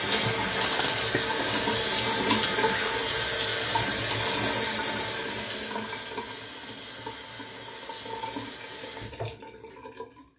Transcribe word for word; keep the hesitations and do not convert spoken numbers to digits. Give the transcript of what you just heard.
(no speech)